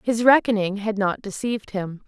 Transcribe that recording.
His reckoning had not deceived him.